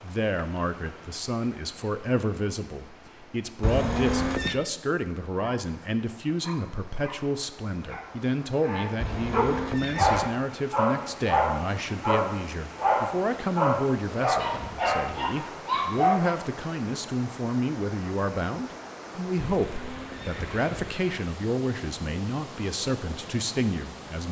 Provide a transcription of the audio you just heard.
There, Margaret, the sun is forever visible, its broad disk just skirting the horizon and diffusing a perpetual splendor. He then told me that he would commence his narrative the next day when I should be at leisure. "Before I come on board your vessel," said he, "will you have the kindness to inform me whither you are bound? We hope that the gratification of your wishes may not be a serpent to sting you, as